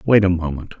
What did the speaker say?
Wait a moment.